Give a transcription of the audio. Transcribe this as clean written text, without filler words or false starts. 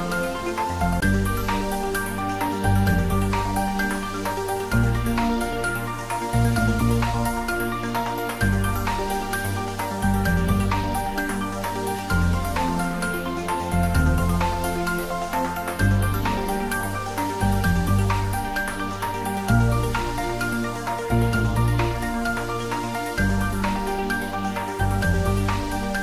(no speech)